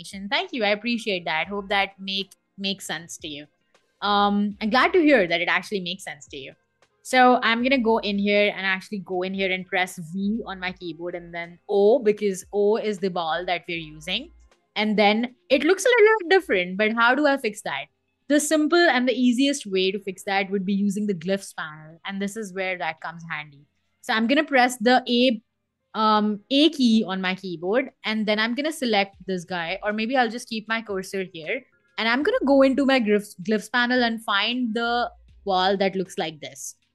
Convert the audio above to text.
Thank you. I appreciate that. Hope that makes sense to you. I'm glad to hear that it actually makes sense to you. So I'm going to go in here and press V on my keyboard and then O, because O is the ball that we're using. And then it looks a little bit different, but how do I fix that? The simple and the easiest way to fix that would be using the glyphs panel. And this is where that comes handy. So I'm going to press the A key on my keyboard, and then I'm going to select this guy, or maybe I'll just keep my cursor here. And I'm going to go into my glyphs panel and find the wall that looks like this.